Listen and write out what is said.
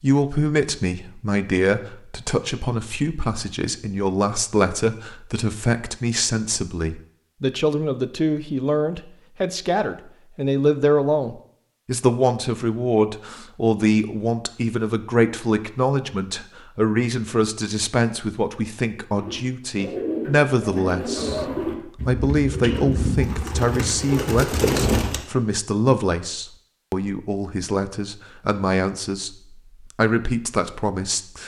You will permit me, my dear, to touch upon a few passages in your last letter that affect me sensibly. The children of the two, he learned, had scattered, and they lived there alone. Is the want of reward, or the want even of a grateful acknowledgment, a reason for us to dispense with what we think our duty? Nevertheless, I believe they all think that I receive letters from Mr. Lovelace. For you all his letters and my answers. I repeat that promise,